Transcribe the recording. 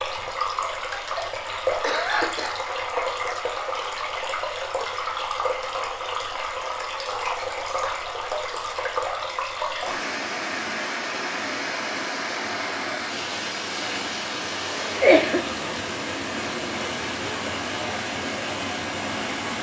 (no speech)